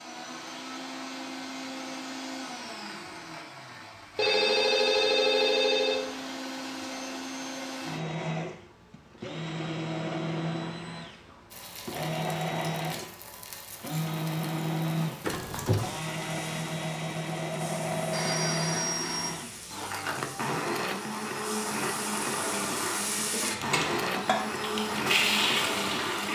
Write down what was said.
(no speech)